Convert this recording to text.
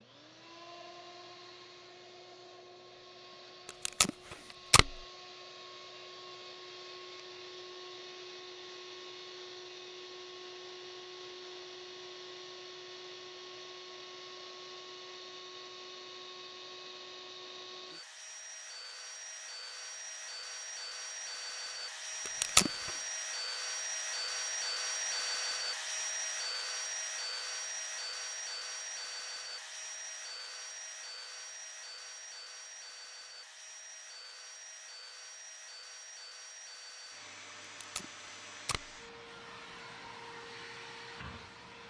(no speech)